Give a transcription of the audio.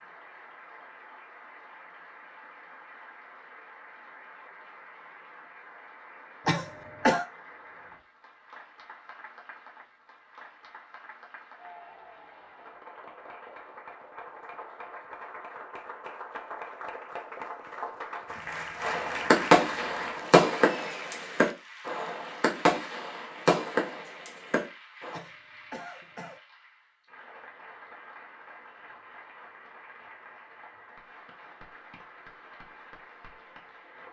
(no speech)